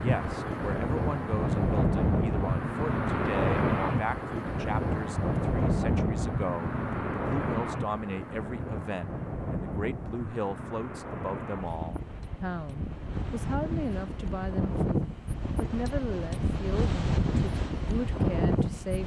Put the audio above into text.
Yes, wherever one goes in Milton, either on foot today or back through the chapters of 3 centuries ago, the Blue Hills dominate every event, and the great Blue Hill floats above them all. Town was hardly enough to buy them food, but nevertheless the old man took good care to save